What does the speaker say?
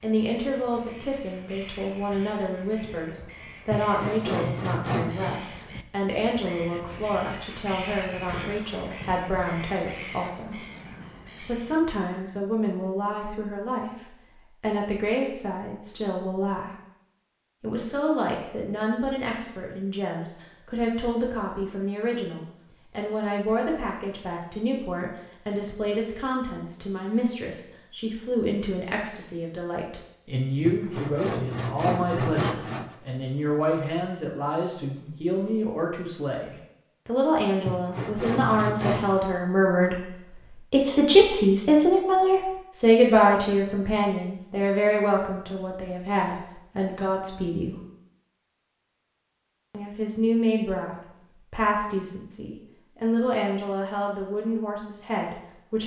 In the intervals of kissing, they told one another in whispers that Aunt Rachel was not very well, and Angela woke Flora to tell her that Aunt Rachel had brown tights also. But sometimes a woman will lie through her life, and at the graveside still will lie. It was so like that none but an expert in gems could have told the copy from the original, and when I bore the package back to Newport and displayed its contents to my mistress, she flew into an ecstasy of delight. "In you," he wrote, "is all my pleasure, and in your white hands it lies to heal me or to slay." The little Angela, within the arms that held her, murmured, "It's the gypsies, isn't it, Mother?" "Say goodbye to your companions. They are very welcome to what they have had, and Godspeed you." Of his new-made bride, past decency, and little Angela held the wooden horse's head,